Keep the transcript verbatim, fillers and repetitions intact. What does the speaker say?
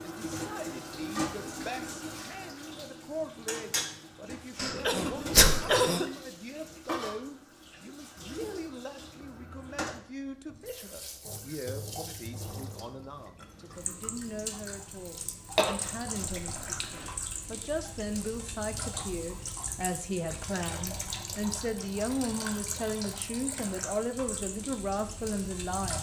But if you could have my dear fellow, you must really let me recommend you to Bishop. Here, Poppy put on an arm. But he didn't know her at all, and hadn't any secret. But just then Bill Sikes appeared, as he had planned, and said the young woman was telling the truth and that Oliver was a little rascal and a liar.